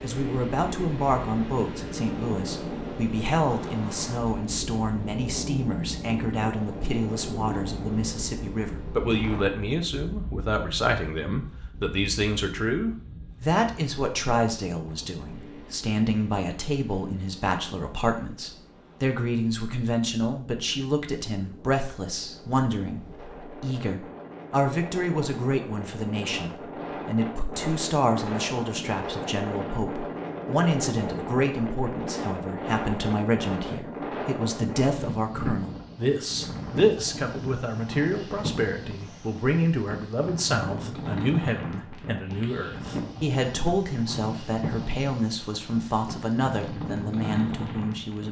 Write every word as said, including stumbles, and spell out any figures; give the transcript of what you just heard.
As we were about to embark on boats at Saint Louis, we beheld in the snow and storm many steamers anchored out in the pitiless waters of the Mississippi River. But will you let me assume, without reciting them, that these things are true? That is what Trysdale was doing, standing by a table in his bachelor apartments. Their greetings were conventional, but she looked at him, breathless, wondering, eager. Our victory was a great one for the nation, and it put two stars on the shoulder straps of General Pope. One incident of great importance, however, happened to my regiment here. It was the death of our colonel. This, this, coupled with our material prosperity, will bring into our beloved South a new heaven and a new earth. He had told himself that her paleness was from thoughts of another than the man to whom she was